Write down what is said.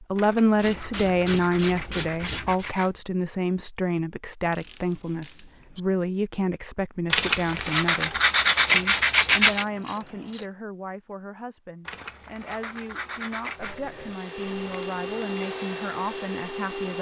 11 letters today and 9 yesterday, all couched in the same strain of ecstatic thankfulness. Really, you can't expect me to sit down for another. See? And then I am often either her wife or her husband. And as you do not object to my being your rival and making her often as happy as